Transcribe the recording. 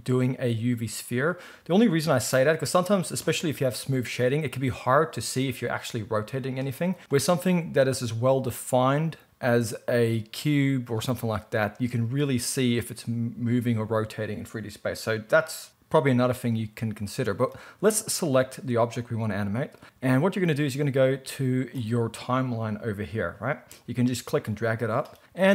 doing a UV sphere. The only reason I say that, because sometimes, especially if you have smooth shading, it can be hard to see if you're actually rotating anything. With something that is as well defined as a cube or something like that, you can really see if it's moving or rotating in 3D space. So that's probably another thing you can consider. But let's select the object we want to animate. And what you're going to do is you're going to go to your timeline over here, right? You can just click and drag it up. And